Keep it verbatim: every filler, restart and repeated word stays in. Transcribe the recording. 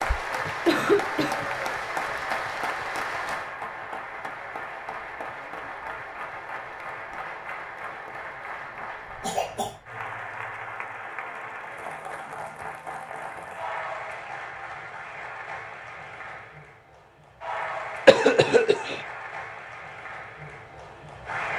(no speech)